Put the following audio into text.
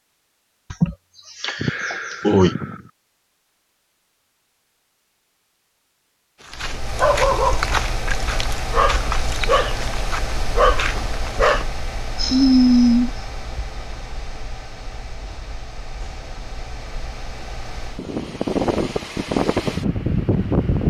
Uy,